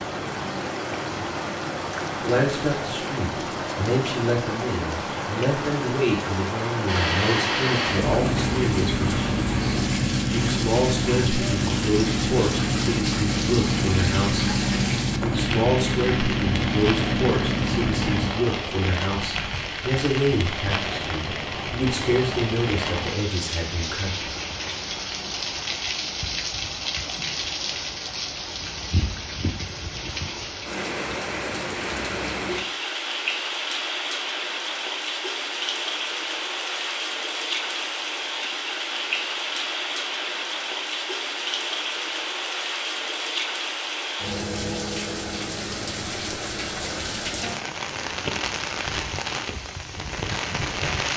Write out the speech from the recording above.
Life's not sweet, makes you let them in. Let them wait for the only and most infinite, all mysterious questions. In small square pews, closed courts cities look for their houses. In small square pews, closed courts cities look for their houses. There's a lay tapestry. You would scarcely notice that the edges had been cut.